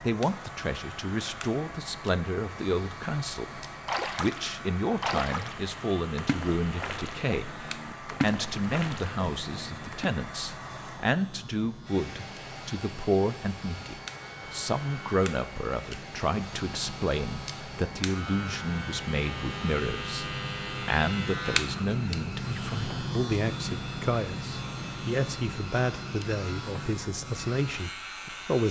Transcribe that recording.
They want the treasure to restore the splendor of the old castle, which in your time is fallen into ruined decay, and to mend the houses of the tenants, and to do good to the poor and needy. Some grown-up or other tried to explain that the illusion was made with mirrors, and that there was no need to be frightened. All the acts of Caius, yet he forbade the day of his assassination, not